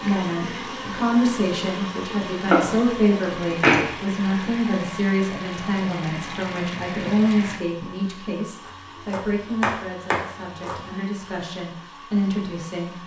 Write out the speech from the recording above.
moment, the conversation, which had begun so favourably, was nothing but a series of entanglements from which I could only escape in each case by breaking the threads of the subject under discussion and introducing